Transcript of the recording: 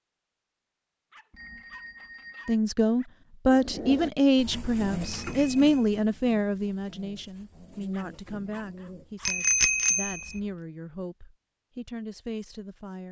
things go. But even age, perhaps, is mainly an affair of the imagination. Me not to come back, he said. That's nearer your hope. He turned his face to the fire.